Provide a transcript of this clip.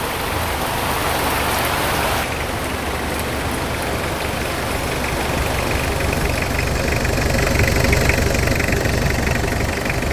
(no speech)